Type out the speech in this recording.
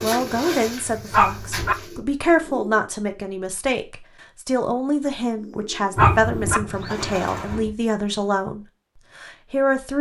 "Well, go then," said the fox, "but be careful not to make any mistake. Steal only the hen which has the feather missing from her tail, and leave the others alone. Here are 3